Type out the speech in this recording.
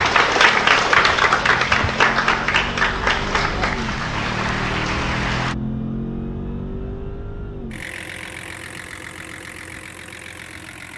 (no speech)